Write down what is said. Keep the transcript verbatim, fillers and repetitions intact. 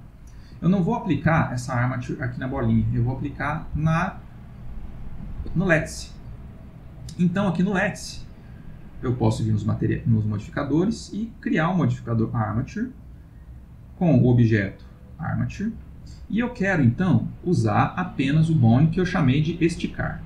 Eu não vou aplicar essa armature aqui na bolinha, eu vou aplicar na, no Let's. Então aqui no Let's, eu posso vir nos, nos modificadores e criar um modificador Armature com o objeto Armature. E eu quero então usar apenas o bone que eu chamei de esticar.